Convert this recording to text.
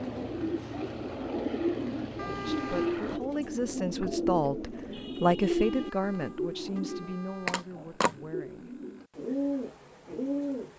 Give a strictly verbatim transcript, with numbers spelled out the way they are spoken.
But her whole existence was dulled, like a faded garment which seems to be no longer worth wearing.